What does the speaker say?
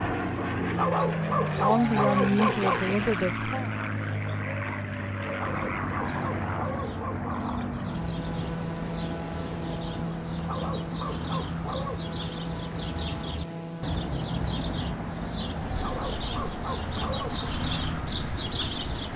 long beyond the usual deliberative call.